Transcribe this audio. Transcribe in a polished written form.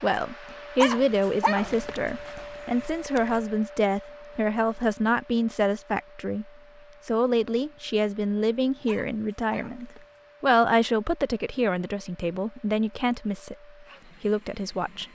Well, his widow is my sister, and since her husband's death her health has not been satisfactory, so lately she has been living here in retirement. Well, I shall put the ticket here on the dressing table, and then you can't miss it." He looked at his watch.